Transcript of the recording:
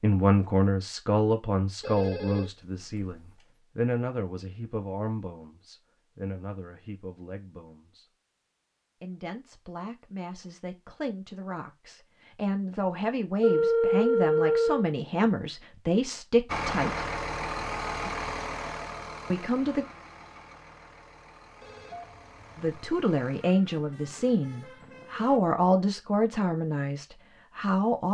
In one corner, skull upon skull rose to the ceiling. Then another was a heap of arm bones. Then another a heap of leg bones. In dense black masses they cling to the rocks, and though heavy waves bang them like so many hammers, they stick tight. We come to the tutelary angel of the scene. How are all discords harmonized? How all